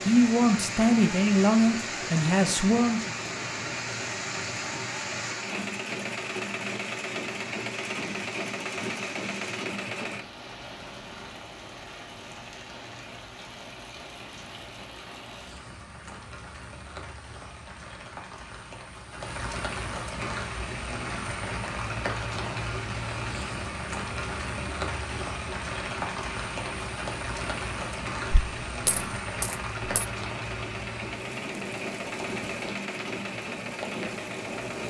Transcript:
He won't stand it any longer and has sworn